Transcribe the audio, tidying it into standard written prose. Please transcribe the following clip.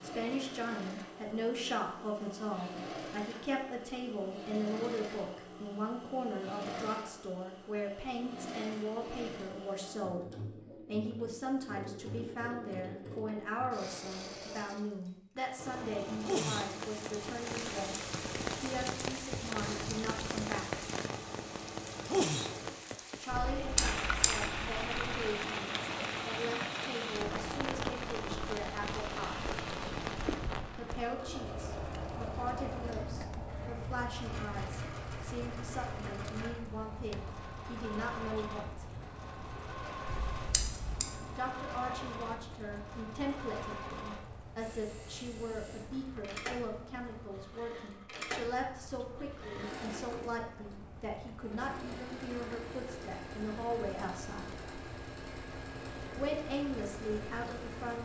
Spanish Johnny had no shop of his own, but he kept a table and an order book in one corner of a drugstore where paints and wallpaper were sold, and he was sometimes to be found there for an hour or so about noon. That Sunday in July was the returning day. Thea's peace of mind did not come back. Charlie and Hank said they had engagements and left the table as soon as they reached their apple pie. Her pale cheeks, her parted lips, her flashing eyes seemed suddenly to mean one thing, he did not know what. Dr. Archie watched her contemplatively, as if she were a beaker full of chemicals working. She left so quickly and so lightly that he could not even hear her footstep in the hallway outside. Went aimlessly out of the front